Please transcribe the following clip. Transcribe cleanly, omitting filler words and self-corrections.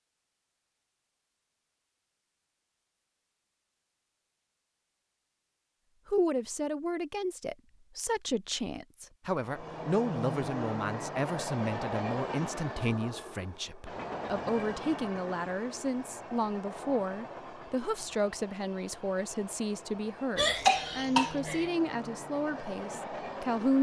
Who would have said a word against it? Such a chance. However, no lovers in romance ever cemented a more instantaneous friendship. Of overtaking the latter, since, long before, the hoofstrokes of Henry's horse had ceased to be heard, and proceeding at a slower pace, Calhoun